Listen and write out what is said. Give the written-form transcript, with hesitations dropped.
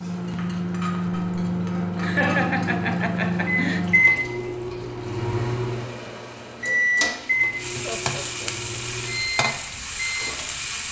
(no speech)